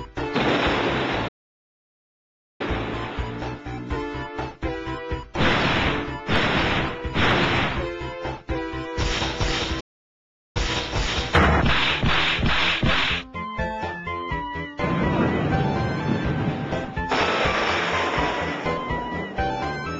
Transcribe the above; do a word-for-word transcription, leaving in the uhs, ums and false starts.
(no speech)